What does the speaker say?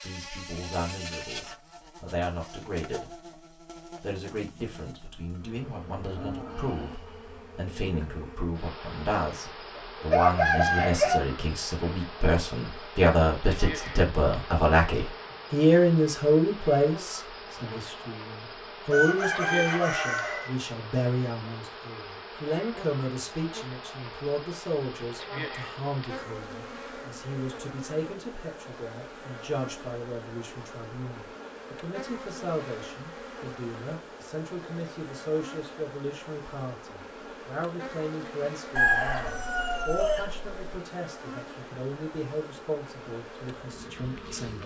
These peoples are miserable. They are not degraded. There is a great difference between doing what one does not approve, and failing to approve what one does. The one is the necessary case of a weak person, the other befits the temper of a lackey. Here in this holy place, said the steward, holiest of all Russia, we shall bury our most holy. Krylenko made a speech in which he implored the soldiers not to harm Dukhonin, as he was to be taken to Petrograd and judged by the Revolutionary Tribunal. The Committee for Salvation, the Duma, the Central Committee of the Socialist Revolutionary Party, loudly claiming Kerensky as an enemy, all passionately protested that he could only be held responsible through the Constituent Assembly.